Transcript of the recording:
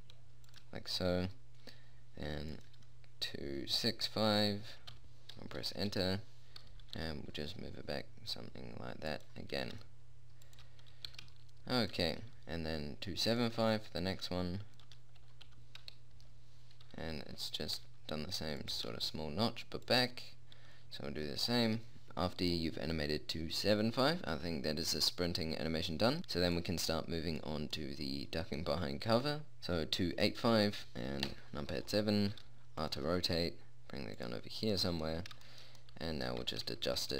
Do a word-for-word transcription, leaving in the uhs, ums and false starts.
like so, and two six five, I'll press enter, and we'll just move it back something like that again. Okay, and then two seven five for the next one, and it's just done the same sort of small notch but back, so we'll do the same. After you've animated two seven five, I think that is the sprinting animation done, so then we can start moving on to the ducking behind cover. So two eight five and numpad seven, R to rotate, bring the gun over here somewhere, and now we'll just adjust it